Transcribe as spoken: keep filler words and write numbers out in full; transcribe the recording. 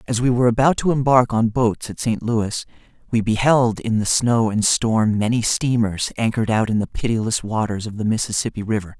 As we were about to embark on boats at Saint Louis, we beheld in the snow and storm many steamers anchored out in the pitiless waters of the Mississippi River.